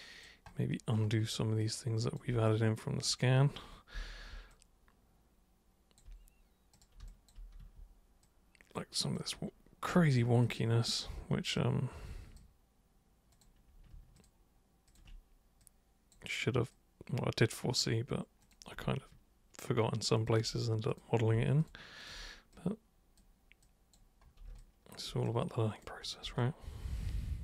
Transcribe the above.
Maybe undo some of these things that we've added in from the scan. Like some of this crazy wonkiness, which should have, well, I did foresee, but I kind of forgot in some places and ended up modeling it in. But it's all about the learning process, right?